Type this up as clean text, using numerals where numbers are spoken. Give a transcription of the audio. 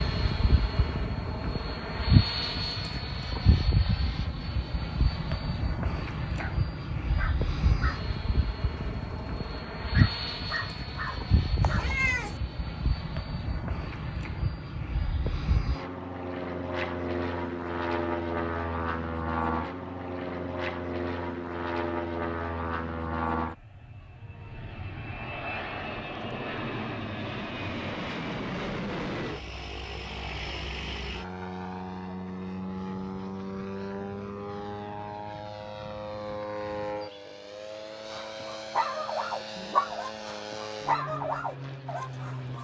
(no speech)